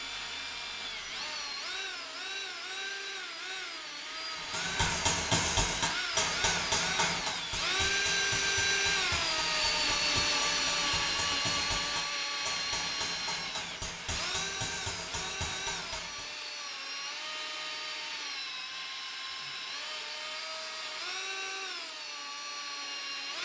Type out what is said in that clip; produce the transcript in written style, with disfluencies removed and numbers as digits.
(no speech)